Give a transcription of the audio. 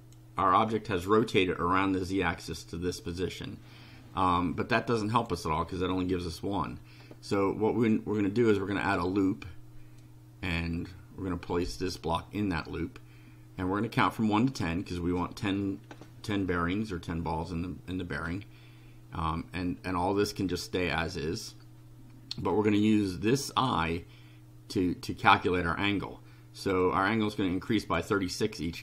our object has rotated around the z-axis to this position. But that doesn't help us at all because that only gives us 1. So what we're going to do is we're going to add a loop, and we're going to place this block in that loop, and we're going to count from 1 to 10 because we want 10 bearings or 10 balls in the bearing, and all this can just stay as is. But we're going to use this I to calculate our angle. So our angle is going to increase by 36 each